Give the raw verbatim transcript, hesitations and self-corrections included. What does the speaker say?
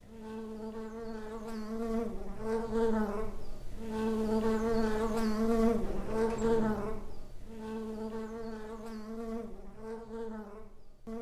(no speech)